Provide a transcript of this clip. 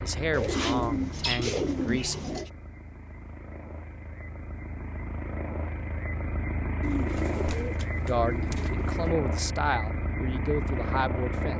His hair was long, tangled, and greasy. Guard, you can climb over the stile, where you go through the high board fence.